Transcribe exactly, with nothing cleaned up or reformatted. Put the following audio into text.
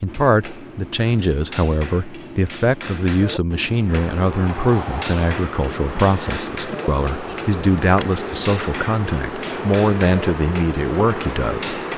In part, the change is, however, the effect of the use of machinery and other improvements in agricultural processes. Weller is due doubtless to social contact more than to the immediate work he does.